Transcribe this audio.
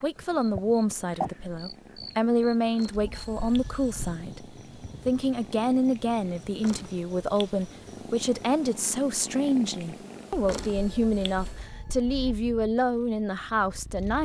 Wakeful on the warm side of the pillow, Emily remained wakeful on the cool side, thinking again and again of the interview with Alban, which had ended so strangely. I won't be inhuman enough to leave you alone in the house tonight.